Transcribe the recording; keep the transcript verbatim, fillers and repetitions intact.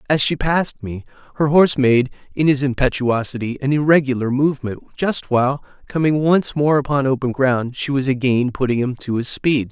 As she passed me, her horse made, in his impetuosity, an irregular movement, just while, coming once more upon open ground, she was again putting him to his speed.